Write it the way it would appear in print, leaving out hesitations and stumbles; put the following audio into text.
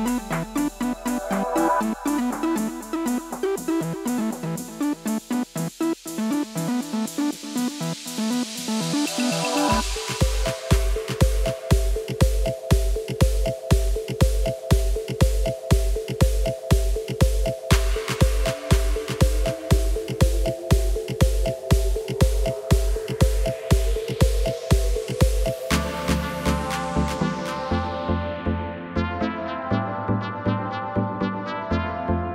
(no speech)